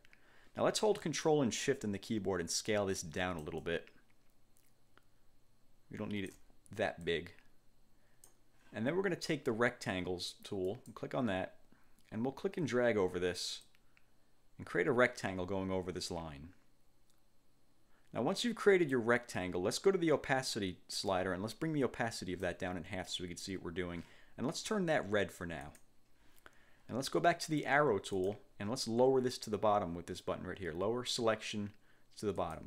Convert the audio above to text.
Now let's hold Control and Shift in the keyboard and scale this down a little bit. We don't need it that big. And then we're going to take the rectangles tool and click on that, and we'll click and drag over this and create a rectangle going over this line. Now once you've created your rectangle, let's go to the opacity slider and let's bring the opacity of that down in half so we can see what we're doing. And let's turn that red for now. And let's go back to the arrow tool and let's lower this to the bottom with this button right here. Lower selection to the bottom.